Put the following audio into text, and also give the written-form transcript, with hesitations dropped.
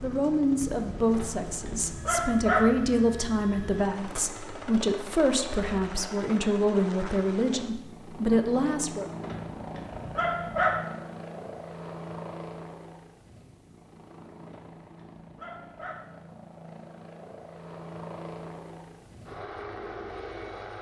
The Romans of both sexes spent a great deal of time at the baths, which at first perhaps were interwoven with their religion, but at last were